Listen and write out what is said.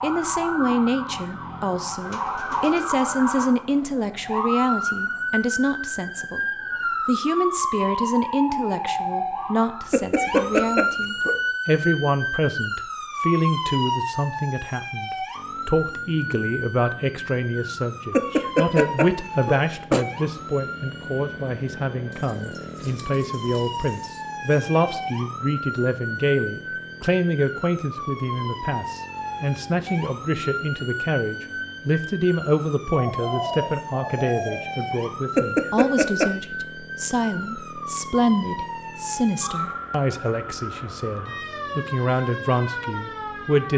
In the same way, nature, also, in its essence is an intellectual reality, and is not sensible. The human spirit is an intellectual, not sensible reality. Everyone present, feeling too that something had happened, talked eagerly about extraneous subjects, not a whit abashed by the disappointment caused by his having come in place of the old prince. Veslovsky greeted Levin gaily, claiming acquaintance with him in the past, and snatching Grisha into the carriage, lifted him over the pointer that Stepan Arkadyevitch had brought with him. All was deserted, silent, splendid, sinister. "Nice, Alexei," she said, looking round at Vronsky, who had